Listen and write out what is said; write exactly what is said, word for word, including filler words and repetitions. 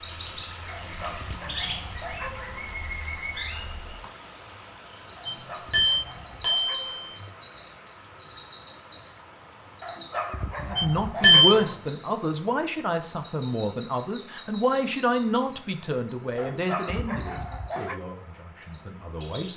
Not be worse than others. Why should I suffer more than others? And why should I not be turned away and there's an end of it? If your conjunctions than otherwise,